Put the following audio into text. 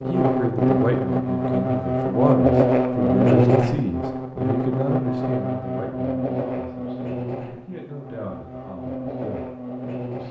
He ordered that the white man be accompanied with waters for rivers and seas, though he could not understand what the white man meant by such things, yet he had no doubt of the hollow, bill,